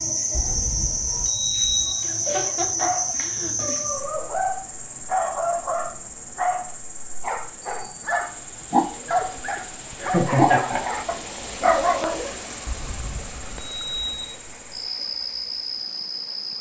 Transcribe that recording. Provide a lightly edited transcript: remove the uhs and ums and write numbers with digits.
(no speech)